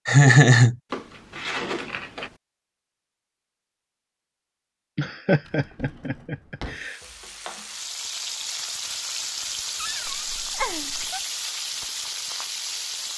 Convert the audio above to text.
(no speech)